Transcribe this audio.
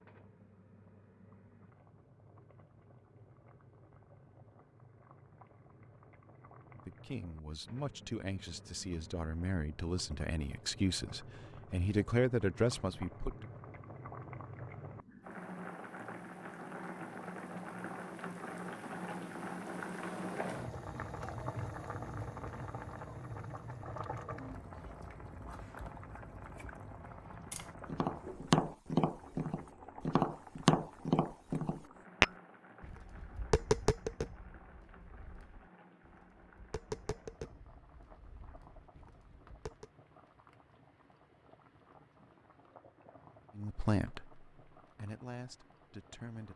The king was much too anxious to see his daughter married to listen to any excuses, and he declared that a dress must be put to... the plant, and at last determined